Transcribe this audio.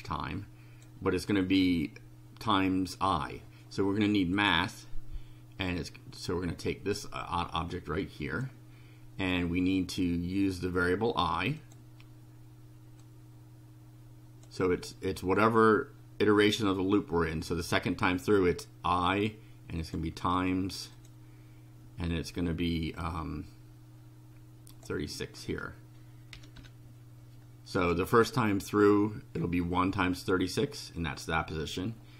time, but it's going to be times I. So we're going to need math, and so we're going to take this object right here, and we need to use the variable I. So it's whatever iteration of the loop we're in. So the second time through, it's I, and it's going to be times, and it's going to be 36 here. So the first time through, it'll be 1 times 36, and that's that position.